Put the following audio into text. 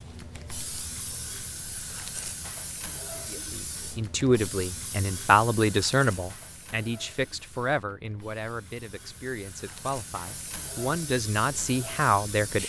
intuitively and infallibly discernible, and each fixed forever in whatever bit of experience it qualifies, one does not see how there could